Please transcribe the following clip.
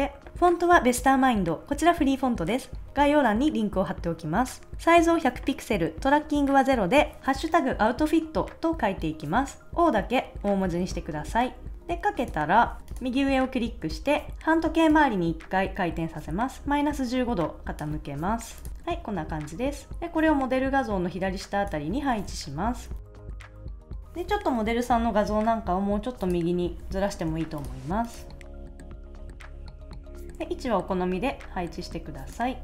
フォントはベスターマインド。こちらフリーフォントです。概要欄にリンクを貼っておきます。サイズを100ピクセル、トラッキングは0で、ハッシュタグアウトフィットと書いていきます。O だけ大文字にしてください。で、書けたら、右上をクリックして、半時計回りに1回回転させます。マイナス15度傾けます。はい、こんな感じです。で、これをモデル画像の左下あたりに配置します。で、ちょっとモデルさんの画像なんかをもうちょっと右にずらしてもいいと思います。で、位置はお好みで配置してください。